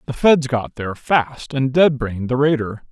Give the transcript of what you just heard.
The feds got there fast and dead-brained the raider.